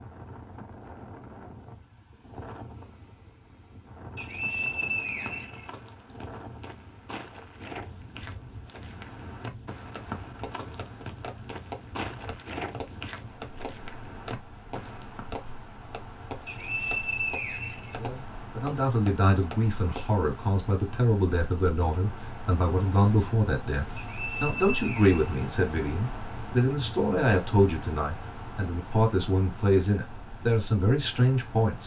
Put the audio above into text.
Had undoubtedly died of grief and horror caused by the terrible death of their daughter and by what had gone before that death. Now, don't you agree with me, said Vivien, that in the story I have told you tonight, and in the part this woman plays in it, there are some very strange points?